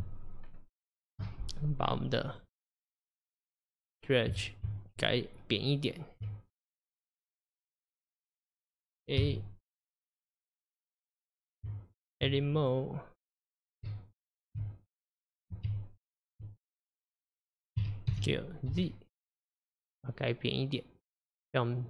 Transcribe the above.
把我们的 dredge 改扁一点 animal scale Z 把它改扁一点，让我们